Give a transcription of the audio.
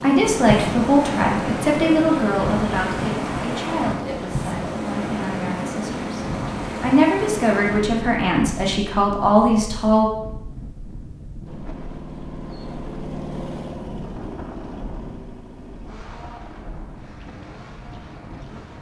I disliked the whole tribe, except a little girl of about a child, it was said, one of Mariana's sisters. I never discovered which of her aunts, as she called all these tall...